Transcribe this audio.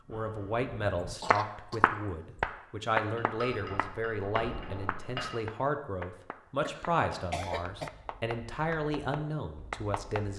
were of white metal stocked with wood, which I learned later was very light and intensely hard growth, much prized on Mars, and entirely unknown to us denizens.